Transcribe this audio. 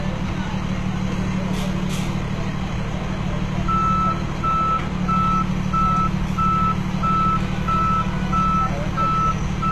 (no speech)